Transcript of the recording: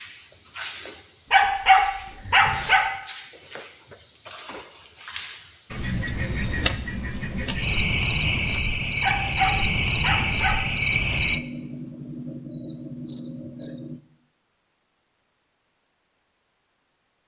(no speech)